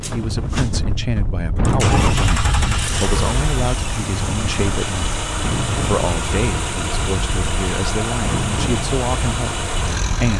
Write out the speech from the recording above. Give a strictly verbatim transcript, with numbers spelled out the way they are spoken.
He was a prince enchanted by a powerful woman, but was only allowed to keep his own shape at night. For all day, he was forced to appear as the lion which he had so often helped, and